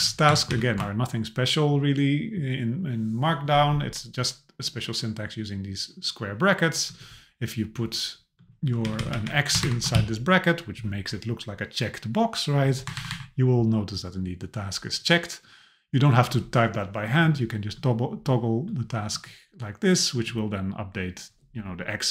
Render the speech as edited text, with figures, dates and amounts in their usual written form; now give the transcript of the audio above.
tasks, again, are nothing special really in Markdown. It's just a special syntax using these square brackets. If you put an X inside this bracket, which makes it look like a checked box, right? You will notice that indeed the task is checked. You don't have to type that by hand. You can just toggle the task like this, which will then update, the X